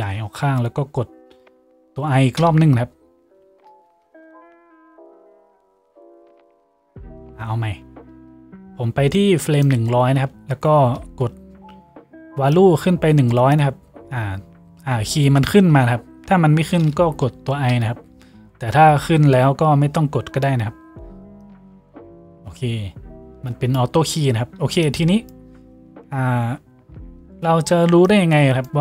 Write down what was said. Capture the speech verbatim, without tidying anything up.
ยายออกข้างแล้วก็กดตัว I อีกรอบนึงนะครับเอาใหม่ผมไปที่เฟรมหนึ่งร้อยนะครับแล้วก็กด value ขึ้นไปหนึ่งร้อยนะครับอ่าอ่าคีย์มันขึ้นมาครับถ้ามันไม่ขึ้นก็กดตัว I นะครับแต่ถ้าขึ้นแล้วก็ไม่ต้องกดก็ได้นะครับโอเคมันเป็นออโต้คีย์นะครับโอเคทีนี้อ่าเราจะรู้ได้ยังไงครับ